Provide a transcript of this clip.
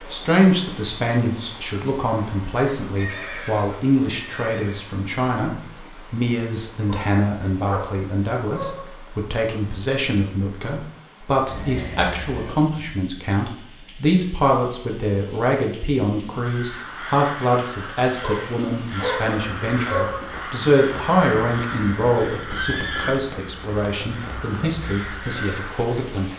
Strange that the Spaniards should look on complacently while English traders from China, Mears and Hanna and Barclay and Douglas, were taking possession of Nootka, but if actual accomplishments count, these pilots with their ragged peon crews, half-bloods of Aztec woman and Spanish adventurer, deserve higher rank in the roll of Pacific coast exploration than history has yet accorded them.